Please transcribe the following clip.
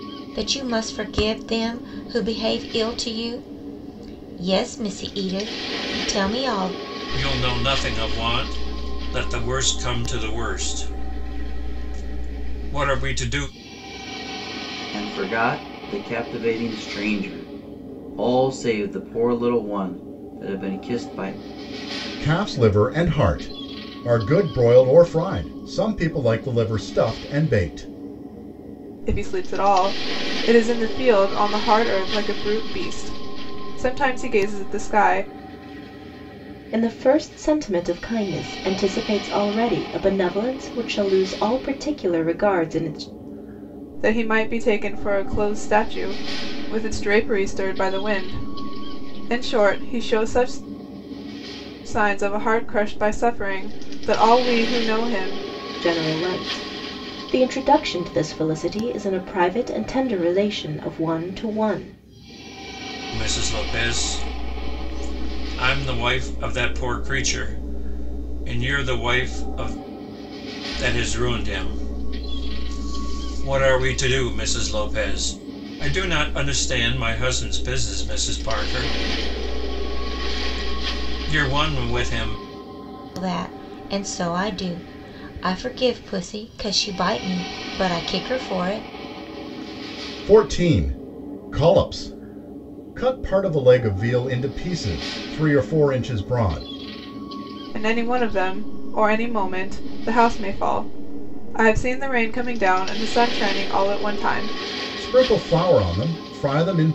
that you must forgive them who behave ill to you?" "Yes, Missy Edith. Tell me all." "You'll know nothing of want. Let the worst come to the worst. What are we to do?" And forgot the captivating stranger, all save the poor little one that had been kissed by. Calf's liver and heart are good broiled or fried. Some people like the liver stuffed and baked. If he sleeps at all, it is in the field on the hard earth like a brute beast. Sometimes he gazes at the sky. And the first sentiment of kindness anticipates already a benevolence which shall lose all particular regards in its that he might be taken for a closed statue, with its drapery stirred by the wind. In short, he shows such signs of a heart crushed by suffering, that all we who know him generally like. The introduction to this felicity is in a private and tender relation of one to one. "Mrs. Lopez, I'm the wife of that poor creature, and you're the wife of that has ruined him. What are we to do, Mrs. Lopez?" "I do not understand my husband's business, Mrs. Parker. You're one with him." "That, and so I do. I forgive Pussy, 'cause she bite me, but I kick her for it." 14. Collops. Cut part of a leg of veal into pieces 3 or 4 inches broad. In any one of them, or any moment, the house may fall. I have seen the rain coming down and the sun shining all at one time. Sprinkle flour on them, fry them in